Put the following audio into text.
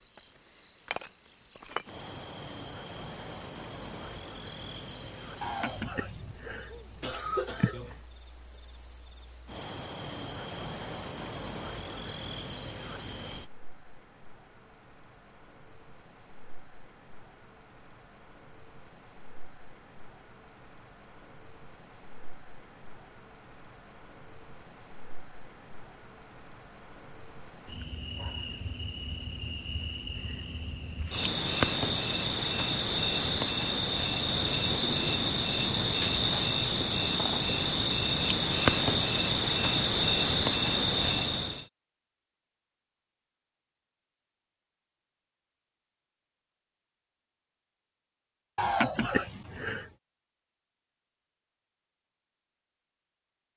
(no speech)